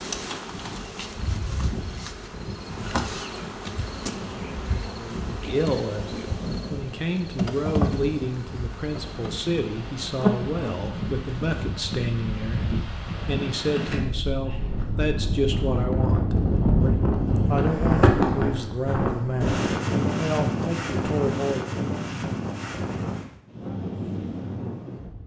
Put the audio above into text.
Gillett, when he came to the road leading to the principal city, he saw a well with a bucket standing there, and he said to himself, "That's just what I want." But I don't want you to lose the run of the map. Well, thank you, Tory Boy.